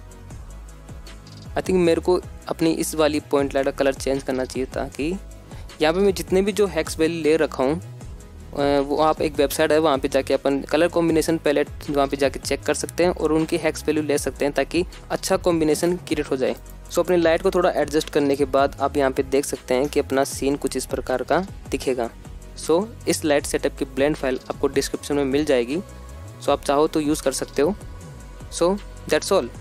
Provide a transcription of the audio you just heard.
I think मेरे को अपनी इस वाली पॉइंट लाइट का कलर चेंज करना चाहिए, ताकि यहाँ पे मैं जितने भी जो हेक्स वैल्यू ले रखा हूँ वो आप एक वेबसाइट है, वहाँ पे जाके अपन कलर कॉम्बिनेशन पैलेट वहाँ पे जाके चेक कर सकते हैं और उनकी हेक्स वैल्यू ले सकते हैं, ताकि अच्छा कॉम्बिनेशन क्रिएट हो जाए। सो अपनी लाइट को थोड़ा एडजस्ट करने के बाद आप यहाँ पे देख सकते हैं कि अपना सीन कुछ इस प्रकार का दिखेगा। सो इस लाइट सेटअप की ब्लेंड फाइल आपको डिस्क्रिप्शन में मिल जाएगी, सो आप चाहो तो यूज़ कर सकते हो। So that's all.